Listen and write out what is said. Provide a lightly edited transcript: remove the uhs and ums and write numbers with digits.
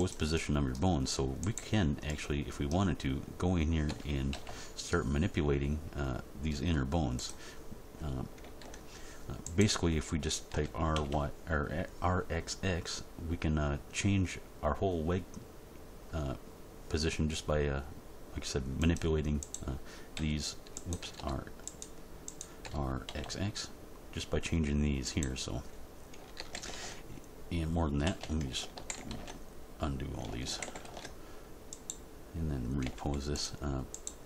position of your bones. So we can actually, if we wanted to, go in here and start manipulating these inner bones. Basically, if we just type RXX, we can change our whole leg position just by, like I said, manipulating these. Whoops, RXX, just by changing these here. So, and more than that, let me just undo all these and then repose this.